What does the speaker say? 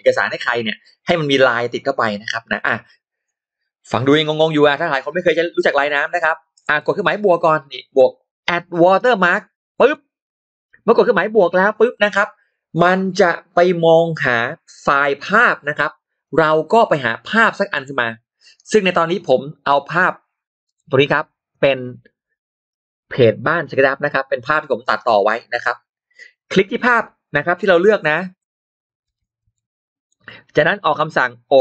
เอกสารให้ใครเนี่ยให้มันมีลายติดเข้าไปนะครับนะฟังดูยังงงๆอยู่ถ้าหลายคนไม่เคยจะรู้จักลายน้ำนะครับกดเครื่องหมายบวกก่อนนี่บวก add watermark ปึ๊บเมื่อกดเครื่องหมายบวกแล้วปึ๊บนะครับมันจะไปมองหาไฟล์ภาพนะครับเราก็ไปหาภาพสักอันขึ้นมาซึ่งในตอนนี้ผมเอาภาพตัวนี้ครับเป็นเพจบ้านสเก็ตอัพนะครับเป็นภาพที่ผมตัดต่อไว้นะครับคลิกที่ภาพนะครับที่เราเลือกนะจากนั้นออกคำสั่ง